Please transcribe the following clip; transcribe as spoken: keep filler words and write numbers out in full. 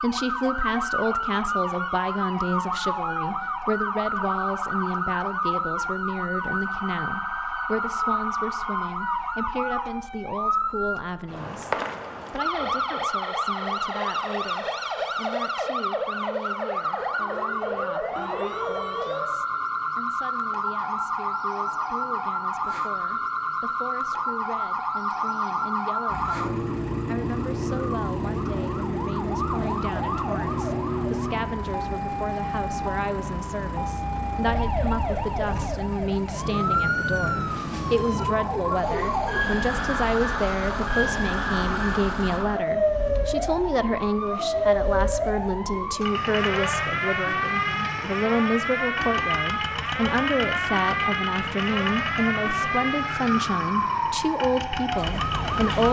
and she flew past old castles of bygone days of chivalry, where the red walls and the embattled gables were mirrored in the canal, where the swans were swimming, and peered up into the old cool avenues. But I had a different sort of singing to that later, and that too for many a year, a long way off on great voyages. And suddenly the atmosphere grew as blue again as before. The forest grew red and green and yellow colored. I remember so well one day when the rain was pouring down in torrents. The scavengers were before the house where I was in service, and I had come up with the dust and remained standing at the door. It was dreadful weather, when just as I was there, the postman came and gave me a letter. She told me that her anguish had at last spurred Linton to incur the risk of liberating the little miserable courtyard, and under it sat, of an afternoon, in the most splendid sunshine, two old people, an old